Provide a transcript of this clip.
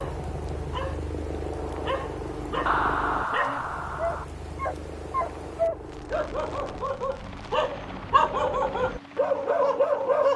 (no speech)